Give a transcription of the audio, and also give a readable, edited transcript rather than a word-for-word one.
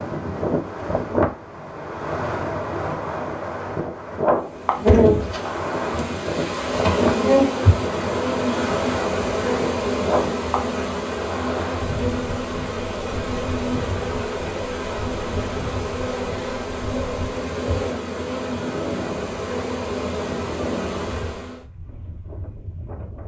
(no speech)